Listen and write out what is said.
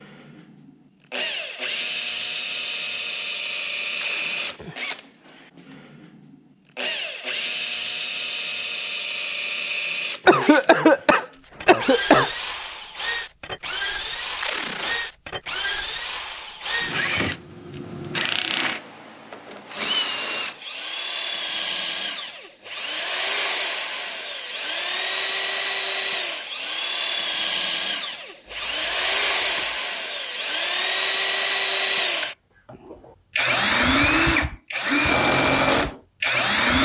(no speech)